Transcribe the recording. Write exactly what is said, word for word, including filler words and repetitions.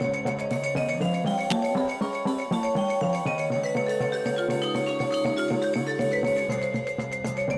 (no speech)